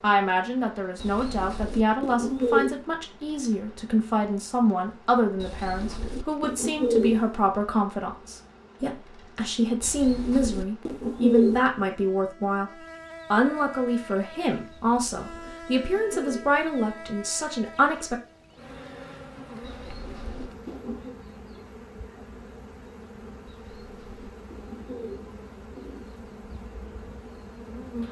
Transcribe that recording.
I imagine that there is no doubt that the adolescent finds it much easier to confide in someone other than the parents who would seem to be her proper confidants. Yet, as she had seen misery, even that might be worthwhile. Unluckily for him, also, the appearance of his bride-elect in such an unexpected...